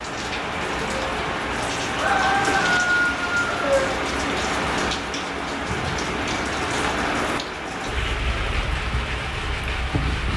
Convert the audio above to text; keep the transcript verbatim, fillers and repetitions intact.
(no speech)